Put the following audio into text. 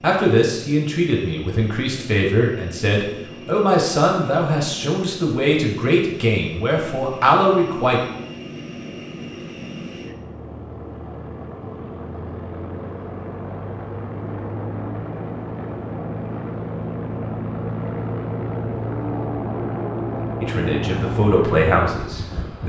After this he entreated me with increased favor, and said, O my son, thou hast shown us the way to great gain, wherefore Allah requite patronage of the photoplay houses.